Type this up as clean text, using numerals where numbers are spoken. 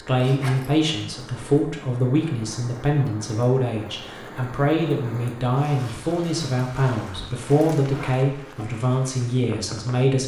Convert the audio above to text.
Claim impatience at the thought of the weakness and dependence of old age, and pray that we may die in the fullness of our powers, before the decay of advancing years has made us